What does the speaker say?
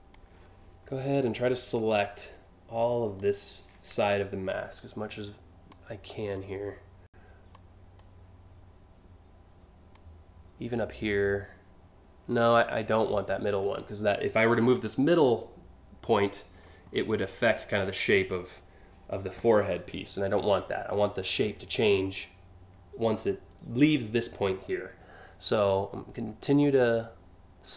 Go ahead and try to select all of this side of the mask as much as I can here. Even up here. No, I don't want that middle one, because that if I were to move this middle point, it would affect kind of the shape of the forehead piece, and I don't want that. I want the shape to change once it leaves this point here. So I'm going to continue to